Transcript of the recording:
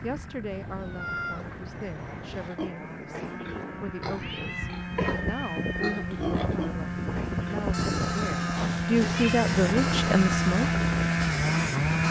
Yesterday our left flank was there, Cheverby and Odyssey, where the oak is, and now we have withdrawn on the left flank, Malachite there. Do you see that village and the smoke?